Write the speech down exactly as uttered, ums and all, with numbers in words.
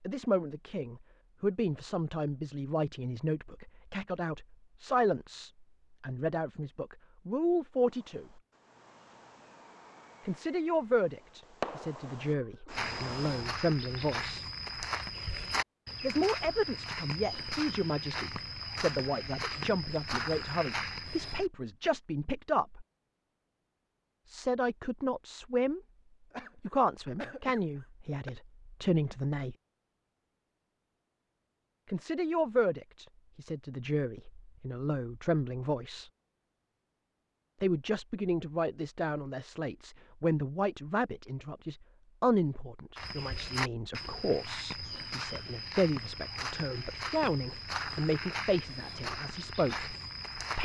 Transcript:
At this moment the king, who had been for some time busily writing in his notebook, cackled out, "Silence!" and read out from his book, "Rule forty-two. Consider your verdict," he said to the jury, in a low, trembling voice. "There's more evidence to come yet, please your majesty," said the White Rabbit, jumping up in a great hurry. "This paper has just been picked up." "Said I could not swim? You can't swim, can you?" he added, turning to the knave. "Consider your verdict," he said to the jury, in a low, trembling voice. They were just beginning to write this down on their slates when the White Rabbit interrupted. "Unimportant, your majesty means, of course," he said in a very respectful tone, but frowning and making faces at him as he spoke.